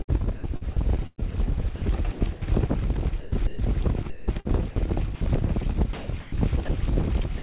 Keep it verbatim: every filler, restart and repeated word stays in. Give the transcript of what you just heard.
(no speech)